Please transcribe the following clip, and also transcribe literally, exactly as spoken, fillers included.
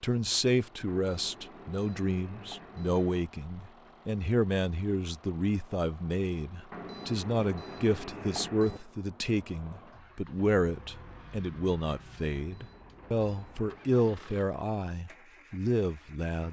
turns safe to rest, no dreams, no waking. And here, man, here's the wreath I've made. 'Tis not a gift that's worth the taking, but wear it, and it will not fade. Well, for ill fare I. Live, lad.